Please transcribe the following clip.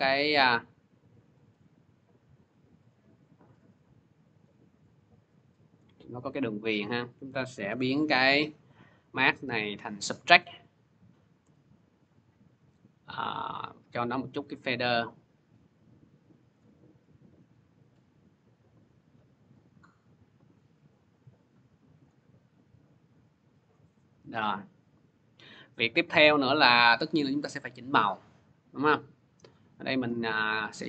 cái nó có cái đường viền ha, chúng ta sẽ biến cái mask này thành subtract, cho nó một chút cái fader. Rồi. Việc tiếp theo nữa là tất nhiên là chúng ta sẽ phải chỉnh màu, đúng không? Ở đây mình sẽ